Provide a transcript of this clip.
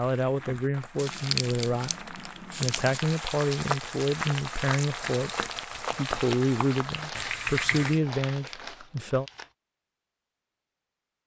it out with a reinforcing with a rat, and attacking the party employed in repairing the fort, he totally routed them, pursued the advantage, and fell